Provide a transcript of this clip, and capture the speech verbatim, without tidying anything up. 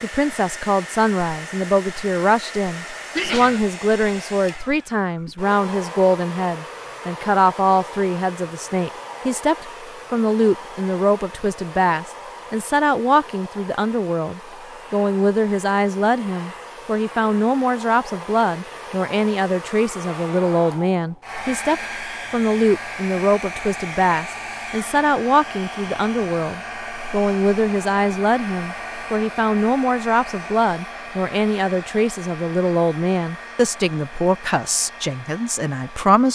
The princess called sunrise, and the bogatyr rushed in, swung his glittering sword three times round his golden head, and cut off all three heads of the snake. He stepped from the loop in the rope of twisted bast, and set out walking through the underworld, going whither his eyes led him, for he found no more drops of blood, nor any other traces of the little old man. He stepped from the loop in the rope of twisted bast, and set out walking through the underworld, going whither his eyes led him, for he found no more drops of blood, nor any other traces of the little old man. Assisting the poor cuss, Jenkins, and I promise